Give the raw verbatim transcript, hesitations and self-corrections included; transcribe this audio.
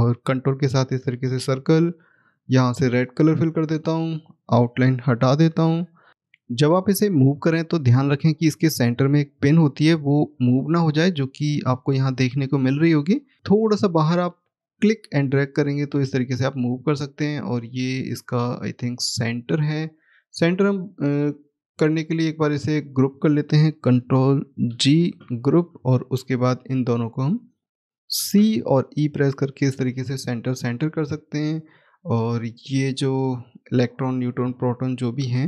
और कंट्रोल के साथ इस तरीके से सर्कल, यहाँ से रेड कलर फिल कर देता हूँ, आउटलाइन हटा देता हूँ। जब आप इसे मूव करें तो ध्यान रखें कि इसके सेंटर में एक पिन होती है, वो मूव ना हो जाए, जो कि आपको यहाँ देखने को मिल रही होगी। थोड़ा सा बाहर आप क्लिक एंड ड्रैग करेंगे तो इस तरीके से आप मूव कर सकते हैं। और ये इसका आई थिंक सेंटर है। सेंटर हम आ, करने के लिए एक बार इसे ग्रुप कर लेते हैं, कंट्रोल जी ग्रुप, और उसके बाद इन दोनों को हम सी और ई प्रेस करके इस तरीके से सेंटर सेंटर कर सकते हैं। और ये जो इलेक्ट्रॉन, न्यूट्रॉन, प्रोटॉन जो भी हैं